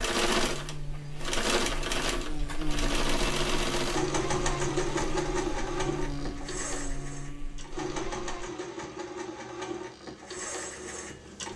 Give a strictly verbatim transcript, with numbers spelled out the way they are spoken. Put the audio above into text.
(no speech)